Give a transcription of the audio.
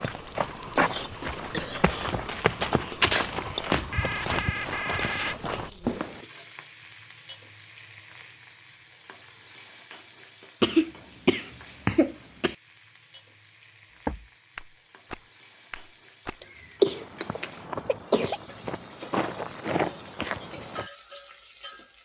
(no speech)